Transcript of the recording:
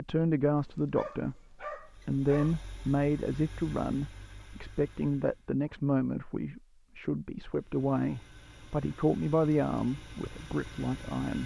turned aghast to the doctor, and then made as if to run, expecting that the next moment we should be swept away. But he caught me by the arm with a grip like iron.